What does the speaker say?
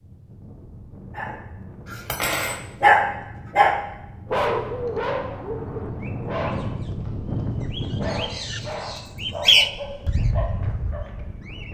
(no speech)